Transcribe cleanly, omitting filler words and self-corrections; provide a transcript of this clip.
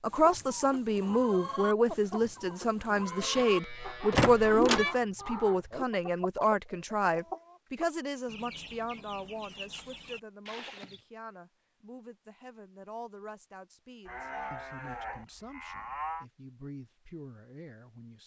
Across the sunbeam move, wherewith is listed sometimes the shade, which for their own defence people with cunning and with art contrive. Because it is as much beyond our wont, as swifter than the motion of the Chiana, moveth the heaven that all the rest outspeeds. You see much consumption if you breathe purer air when you